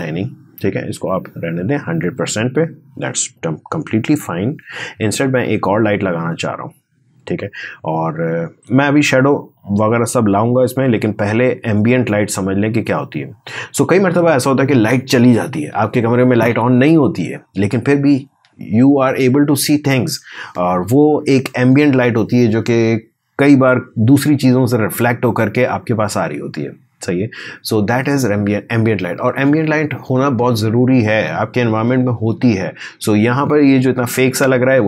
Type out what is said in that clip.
Lining, ठीक है, इसको आप रहने दें 100% पे, दैट्स कम्प्लीटली फाइन। इंस्टेड मैं एक और लाइट लगाना चाह रहा हूँ, ठीक है, और मैं अभी शेडो वगैरह सब लाऊंगा इसमें, लेकिन पहले एम्बियंट लाइट समझ लें कि क्या होती है। सो कई मरतबा ऐसा होता है कि लाइट चली जाती है, आपके कमरे में लाइट ऑन नहीं होती है, लेकिन फिर भी you are able to see things, और वो एक एम्बियंट लाइट होती है जो कि कई बार दूसरी चीज़ों से रिफ्लेक्ट होकर के आपके पास आ रही होती है, सही है। So that is ambient light, और एम्बियंट लाइट होना बहुत ज़रूरी है, आपके एनवायरनमेंट में होती है। सो यहाँ पर ये जो इतना फेक सा लग रहा है